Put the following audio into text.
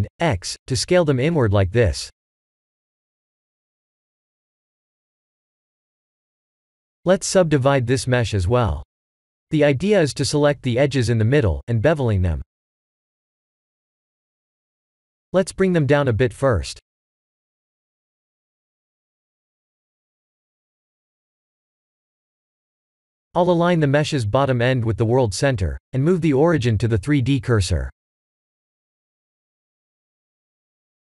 x, to scale them inward like this. Let's subdivide this mesh as well. The idea is to select the edges in the middle, and beveling them. Let's bring them down a bit first. I'll align the mesh's bottom end with the world center, and move the origin to the 3D cursor.